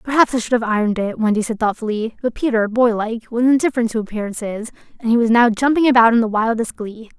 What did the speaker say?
"Perhaps I should have ironed it," Wendy said thoughtfully, but Peter, boy-like, was indifferent to appearances, and he was now jumping about in the wildest glee.